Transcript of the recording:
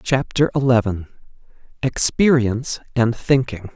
Chapter 11. Experience and Thinking.